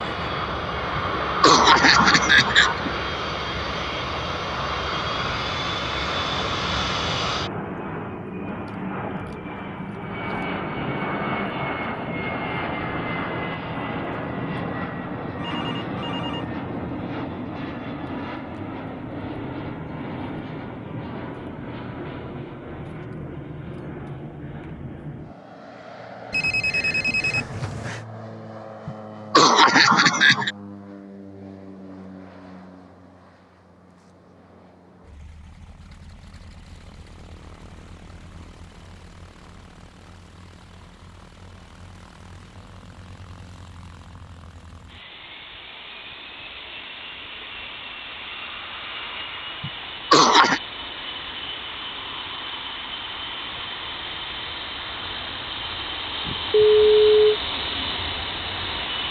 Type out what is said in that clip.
(no speech)